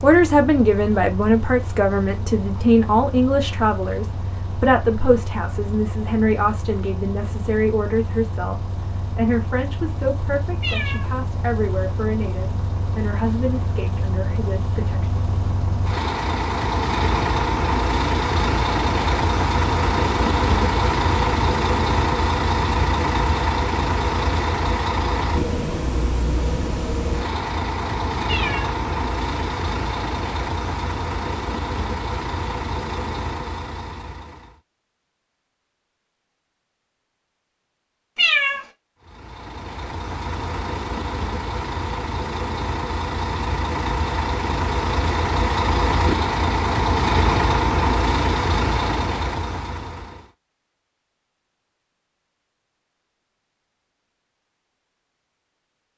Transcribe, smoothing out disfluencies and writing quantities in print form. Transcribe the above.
orders had been given by bonaparte's government to detain all english travelers but at the post houses mrs henry austen gave the necessary orders herself and her french was so perfect that she passed everywhere for a native and her husband escaped under his protection.